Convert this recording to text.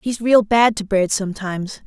He's real bad to birds sometimes.